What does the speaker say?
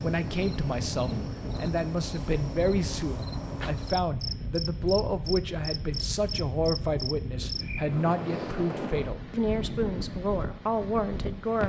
When I came to myself, and that must have been very soon, I found that the blow of which I had been such a horrified witness had not yet proved fatal. Engineer Spoon's roar all warranted Gorham